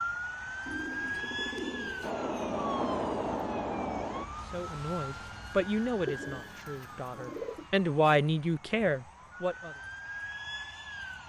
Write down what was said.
So annoyed. But you know it is not true, daughter. And why need you care? What other?